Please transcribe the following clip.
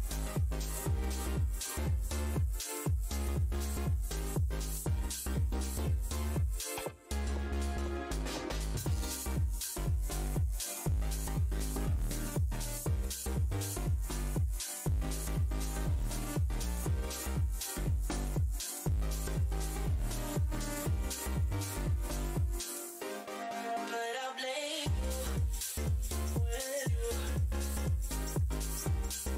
(no speech)